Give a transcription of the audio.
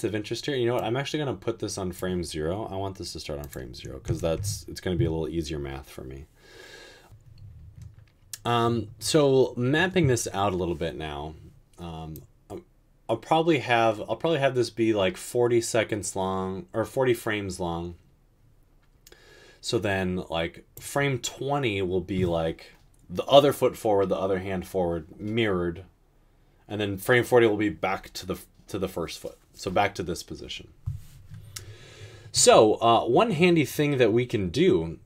of interest here. You know what? I'm actually going to put this on frame 0. I want this to start on frame 0 because it's going to be a little easier math for me. So mapping this out a little bit now, I'll probably have this be like 40 seconds long or 40 frames long. So then like frame 20 will be like the other foot forward, the other hand forward, mirrored. And then frame 40 will be back to the first foot. So back to this position. So one handy thing that we can do